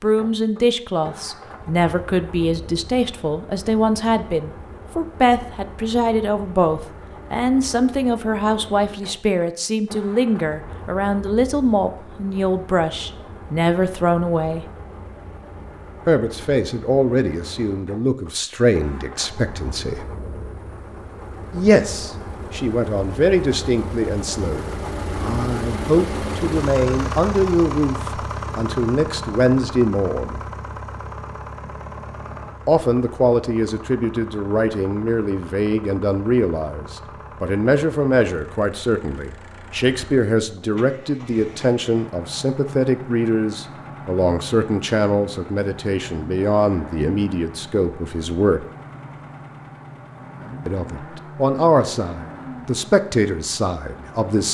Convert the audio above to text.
Brooms and dishcloths never could be as distasteful as they once had been, for Beth had presided over both, and something of her housewifely spirit seemed to linger around the little mop and the old brush, never thrown away. Herbert's face had already assumed a look of strained expectancy. "Yes," she went on very distinctly and slowly, "I hope to remain under your roof until next Wednesday morn." Often the quality is attributed to writing merely vague and unrealized, but in Measure for Measure, quite certainly, Shakespeare has directed the attention of sympathetic readers along certain channels of meditation beyond the immediate scope of his work. On our side, the spectator's side of this